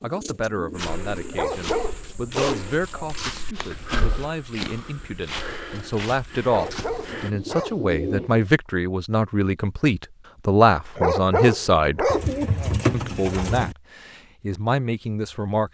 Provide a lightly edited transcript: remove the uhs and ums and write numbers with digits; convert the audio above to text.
I got the better of him on that occasion, but though Zverkov was stupid, he was lively and impudent, and so laughed it off, and in such a way that my victory was not really complete. The laugh was on his side. The point in that is my making this remark